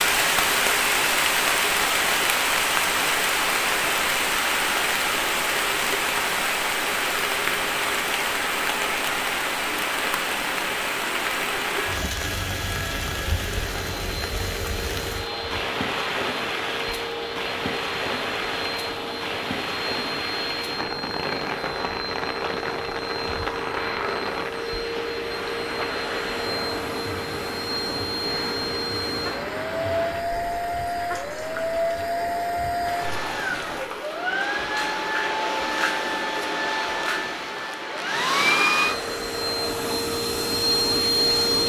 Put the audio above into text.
(no speech)